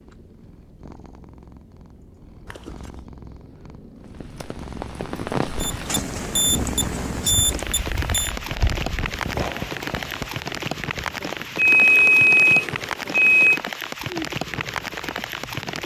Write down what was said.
(no speech)